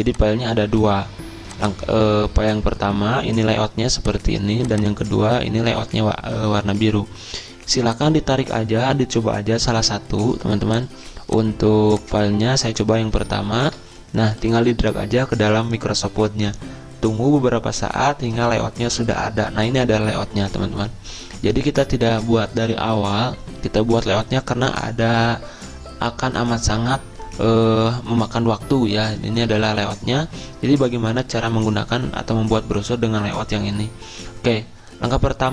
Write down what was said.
Jadi filenya ada dua. File yang pertama ini layoutnya seperti ini, dan yang kedua ini layoutnya warna biru. Silahkan ditarik aja, dicoba aja salah satu teman-teman. Untuk filenya saya coba yang pertama. Nah, tinggal di drag aja ke dalam Microsoft Word-nya. Tunggu beberapa saat hingga layoutnya sudah ada. Nah, ini ada layoutnya teman-teman. Jadi kita tidak buat dari awal, kita buat layoutnya karena akan amat sangat memakan waktu ya. Ini adalah layoutnya. Jadi bagaimana cara menggunakan atau membuat browser dengan layout yang ini? Oke, langkah pertama